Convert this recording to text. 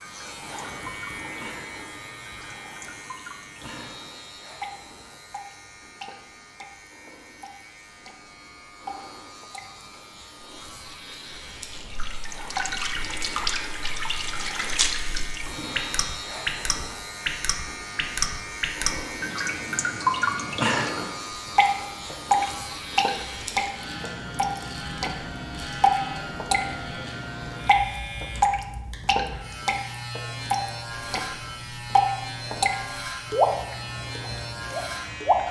(no speech)